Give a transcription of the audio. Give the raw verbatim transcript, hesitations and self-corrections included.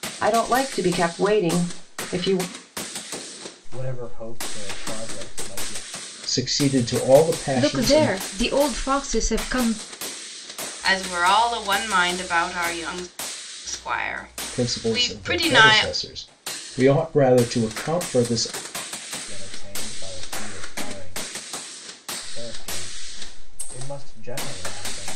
I don't like to be kept waiting. If you... Whatever hopes or progress might be. Succeeded to all the passions... Look there! The old foxes have come. As we're all of one mind about our young squire. Principles we of pretty their predecessors. We ought rather to account for this... It must generally